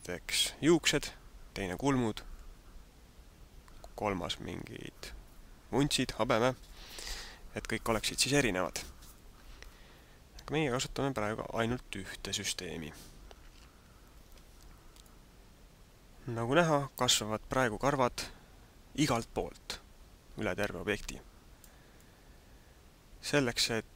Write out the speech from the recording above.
näiteks juuksed, teine kulmud, kolmas mingid vuntsid, habeme, et kõik oleksid siis erinevad. Aga meie kasutame praegu ainult ühte süsteemi. Nagu näha, kasvavad praegu karvad igalt poolt üle terve objekti. Selleks, et